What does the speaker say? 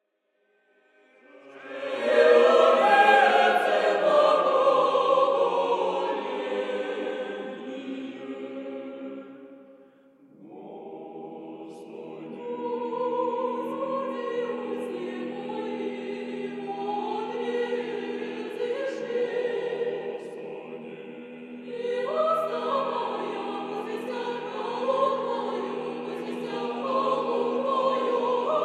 (no speech)